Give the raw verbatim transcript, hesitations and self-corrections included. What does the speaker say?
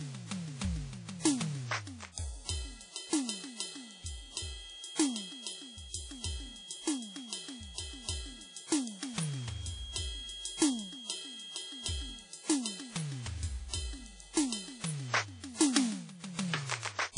(no speech)